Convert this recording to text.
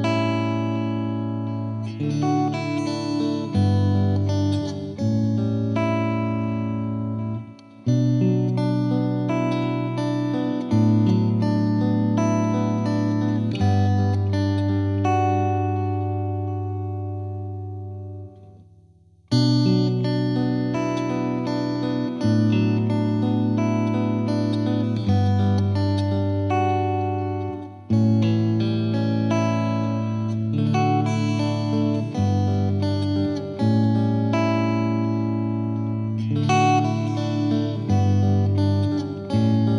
(no speech)